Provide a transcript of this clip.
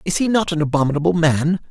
Is he not an abominable man?